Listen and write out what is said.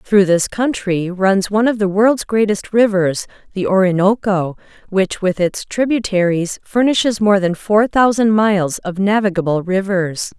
Through this country runs one of the world's greatest rivers, the Orinoco, which with its tributaries furnishes more than 4,000 miles of navigable rivers.